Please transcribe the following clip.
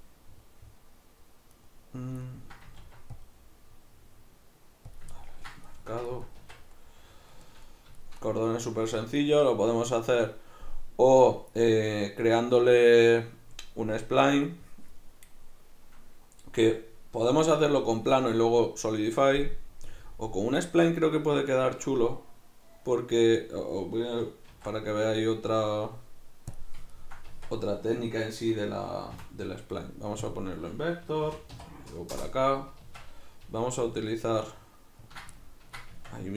Marcado. Cordón es súper sencillo, lo podemos hacer o creándole un spline, que podemos hacerlo con plano y luego Solidify, o con un spline creo que puede quedar chulo, porque para que veáis otra técnica en sí de la spline. Vamos a ponerlo en vector, luego para acá, vamos a utilizar